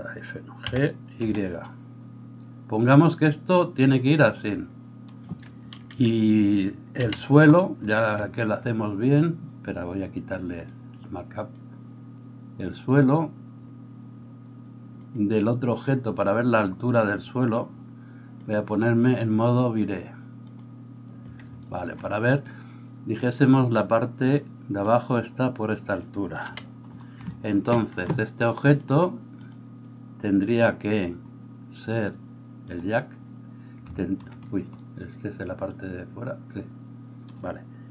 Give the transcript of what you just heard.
GY. Pongamos que esto tiene que ir así. Y el suelo, ya que lo hacemos bien, espera, voy a quitarle el markup. El suelo del otro objeto, para ver la altura del suelo, voy a ponerme en modo viré. Vale, para ver, dijésemos la parte de abajo está por esta altura. Entonces este objeto tendría que ser el jack. Uy, este es de la parte de fuera. Sí. Vale.